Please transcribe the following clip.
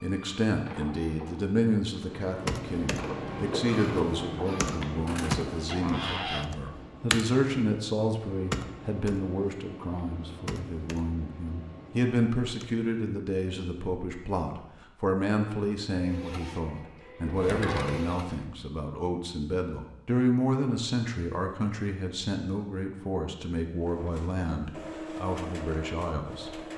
In extent, indeed, the dominions of the Catholic king exceeded those of Rome, and Rome was at the zenith of power. The desertion at Salisbury had been the worst of crimes, for it had ruined him. He had been persecuted in the days of the Popish plot, for manfully saying what he thought, and what everybody now thinks about Oates and Bedloe. During more than a century, our country had sent no great force to make war by land out of the British Isles.